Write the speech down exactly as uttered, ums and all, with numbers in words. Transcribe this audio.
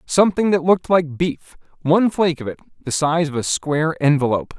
Something that looked like beef, one flake of it, the size of a square envelope.